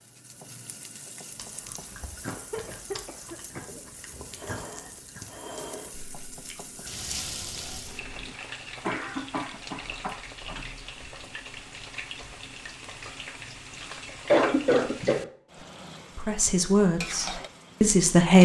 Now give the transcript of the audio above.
Press his words. This is the head.